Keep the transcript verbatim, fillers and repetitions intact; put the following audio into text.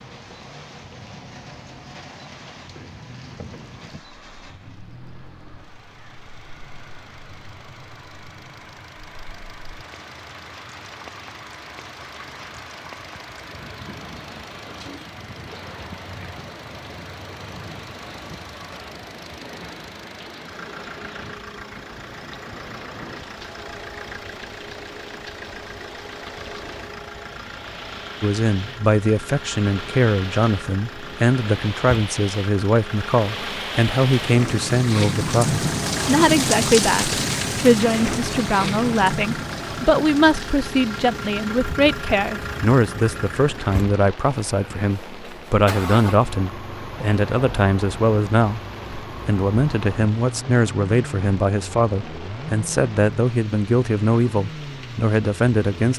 was in by the affection and care of Jonathan, and the contrivances of his wife Michal, and how he came to Samuel the prophet. Not exactly that, rejoined Sister Brownell, laughing, but we must proceed gently and with great care. Nor is this the first time that I prophesied for him, but I have done it often, and at other times as well as now, and lamented to him what snares were laid for him by his father, and said that though he had been guilty of no evil, nor had offended against